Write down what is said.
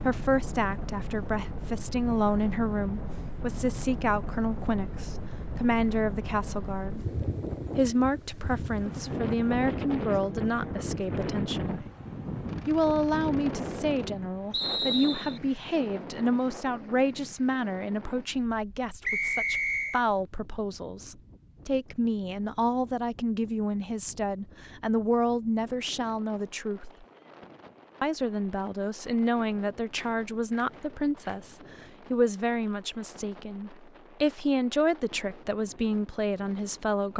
Her first act after breakfasting alone in her room was to seek out Colonel Quinnox, commander of the castle guard. His marked preference for the American girl did not escape attention. "You will allow me to say, General, that you have behaved in a most outrageous manner in approaching my guest with such foul proposals. Take me and all that I can give you in his stead, and the world never shall know the truth." Wiser than Baldos in knowing that their charge was not the princess, he was very much mistaken. If he enjoyed the trick that was being played on his fellow